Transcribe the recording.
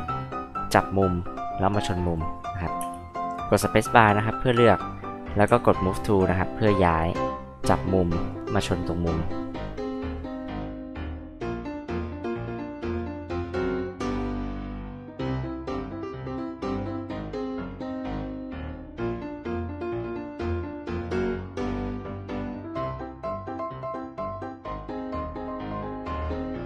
จับมุมแล้วมาชนมุมนะครับกด Space Bar นะครับเพื่อเลือกแล้วก็กด Move to นะครับเพื่อย้ายจับมุมมาชนตรงมุม